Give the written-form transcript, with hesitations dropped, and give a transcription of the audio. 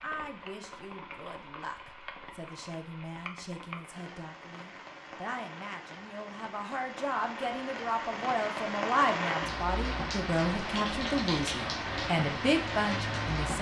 "I wish you good luck," said the Shaggy Man, shaking his head darkly. "But I imagine you'll have a hard job getting a drop of oil from a live man's body." The Roe had captured the Woozy and a big bunch in the